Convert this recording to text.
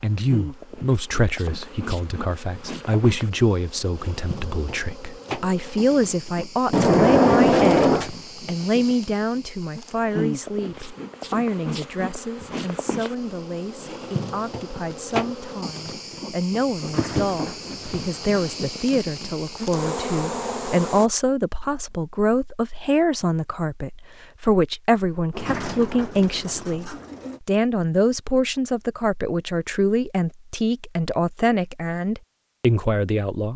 "And you, most treacherous," he called to Carfax, "I wish you joy of so contemptible a trick." "I feel as if I ought to lay my egg, and lay me down to my fiery sleep." Ironing the dresses and sewing the lace, it occupied some time, and no one was dull, because there was the theater to look forward to, and also the possible growth of hairs on the carpet, for which everyone kept looking anxiously. Stand on those portions of the carpet which are truly antique and authentic and, inquired the outlaw.